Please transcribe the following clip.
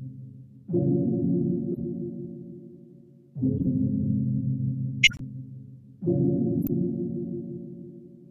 (no speech)